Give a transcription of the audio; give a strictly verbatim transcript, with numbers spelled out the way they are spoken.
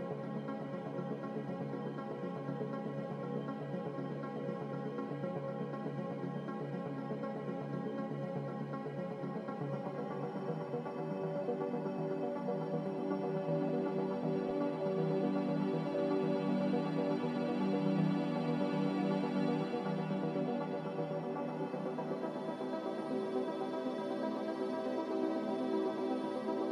(no speech)